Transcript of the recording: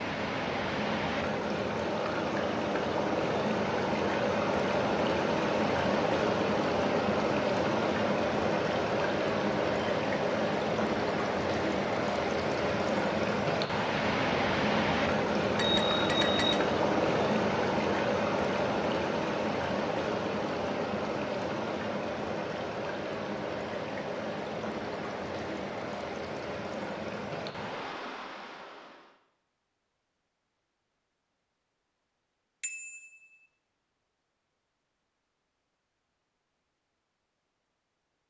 (no speech)